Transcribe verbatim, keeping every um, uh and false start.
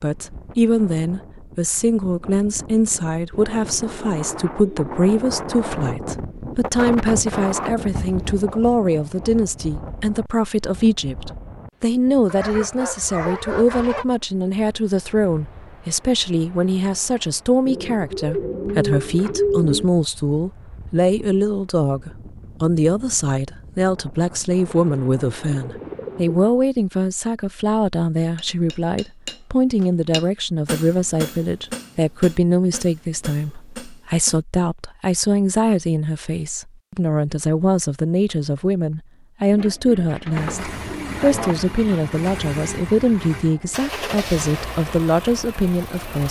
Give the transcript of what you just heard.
But, even then, a single glance inside would have sufficed to put the bravest to flight. But time pacifies everything to the glory of the dynasty and the profit of Egypt. They know that it is necessary to overlook much in an heir to the throne, especially when he has such a stormy character. At her feet, on a small stool, lay a little dog. On the other side knelt a black slave woman with a fan. "They were waiting for a sack of flour down there," she replied, pointing in the direction of the riverside village. There could be no mistake this time. I saw doubt, I saw anxiety in her face. Ignorant as I was of the natures of women, I understood her at last. Bristol's opinion of the lodger was evidently the exact opposite of the lodger's opinion of her.